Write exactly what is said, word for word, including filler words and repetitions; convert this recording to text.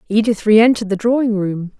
Edith re-entered the drawing room.